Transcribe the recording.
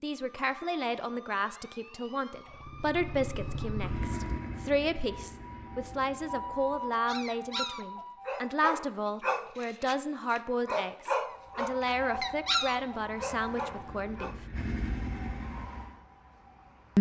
These were carefully laid on the grass to keep till wanted. Buttered biscuits came next, 3 apiece, with slices of cold lamb laid in between. And last of all were a dozen hard-boiled eggs, and a layer of thick bread and butter sandwiched with corned beef.